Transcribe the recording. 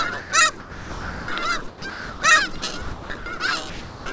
(no speech)